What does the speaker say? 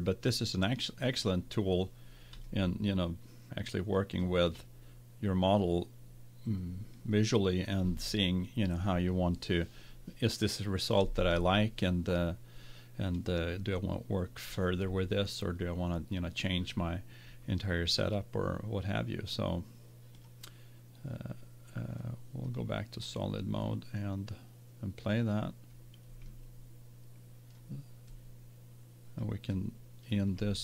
But this is an excellent tool in actually working with your model visually and seeing how you want to, is this a result that I like, and do I want to work further with this, or do I want to change my entire setup or what have you. So we'll go back to solid mode and play that, and we can end this